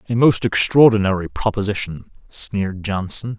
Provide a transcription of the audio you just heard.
"A most extraordinary proposition," sneered Johnson.